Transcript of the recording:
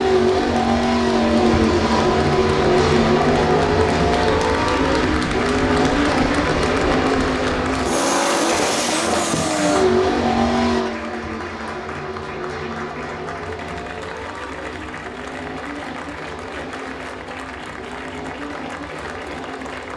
(no speech)